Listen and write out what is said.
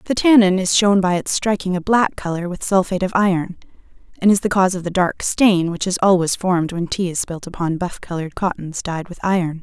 The tannin is shown by its striking a black color with sulfate of iron, and is the cause of the dark stain which is always formed when tea is spilt upon buff-colored cottons dyed with iron.